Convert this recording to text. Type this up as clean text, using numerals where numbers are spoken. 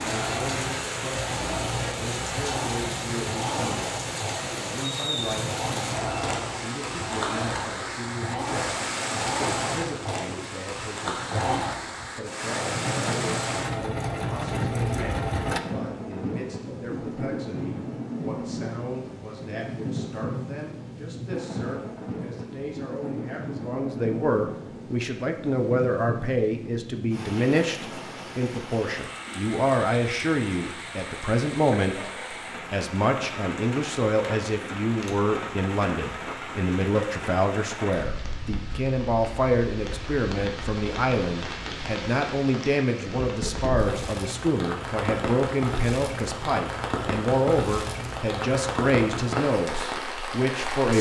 What sound was that which startled them? Just this, sir. As the days are only half as long as they were, we should like to know whether our pay is to be diminished in proportion. You are, I assure you, at the present moment, as much on English soil as if you were in London, in the middle of Trafalgar Square. The cannonball fired in experiment from the island had not only damaged one of the spars of the schooner, but had broken Panofka's pipe, and moreover, had just grazed his nose, which for a